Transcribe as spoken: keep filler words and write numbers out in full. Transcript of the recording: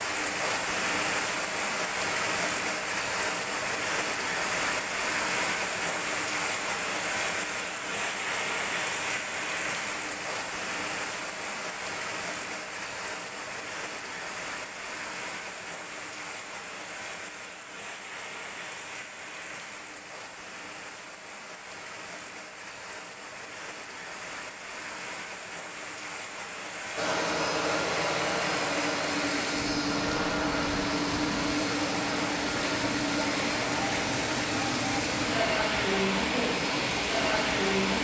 (no speech)